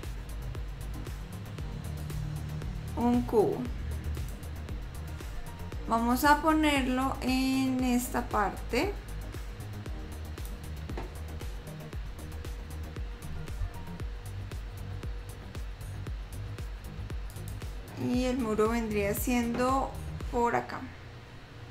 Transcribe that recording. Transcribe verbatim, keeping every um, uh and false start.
un cubo. Vamos a ponerlo en esta parte. Y el muro vendría siendo por acá.